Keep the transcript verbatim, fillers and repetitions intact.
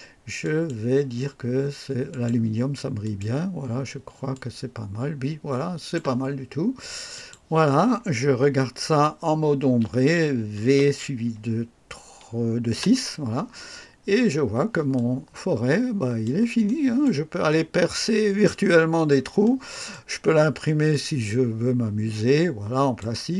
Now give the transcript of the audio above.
Je vais dire que c'est l'aluminium, ça brille bien. Voilà, je crois que c'est pas mal. Oui, voilà, c'est pas mal du tout. Voilà, je regarde ça en mode ombré, V suivi de, de six, voilà. Et je vois que mon forêt, bah, il est fini. Hein. Je peux aller percer virtuellement des trous. Je peux l'imprimer si je veux m'amuser, voilà, en plastique.